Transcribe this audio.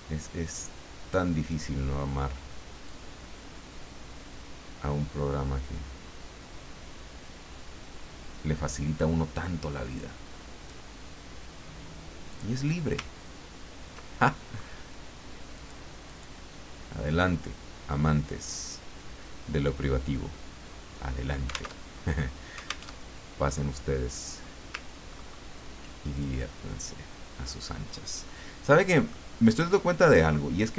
Es tan difícil no amar a un programa que le facilita a uno tanto la vida. Y es libre. ¡Ja! Adelante, amantes de lo privativo. Adelante. Pasen ustedes y diviértanse a sus anchas. ¿Sabe qué? Me estoy dando cuenta de algo, y es que